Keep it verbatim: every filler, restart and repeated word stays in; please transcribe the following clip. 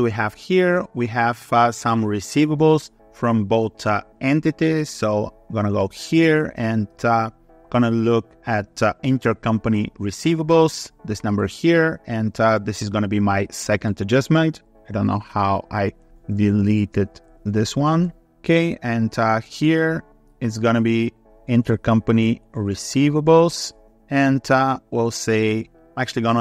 we have here? We have uh, some receivables from both uh, entities. So I'm going to go here and uh, going to look at uh, intercompany receivables, this number here. And uh, this is going to be my second adjustment. I don't know how I deleted this one. Okay. And uh, here it's going to be intercompany receivables. And uh, we'll say, I'm actually going to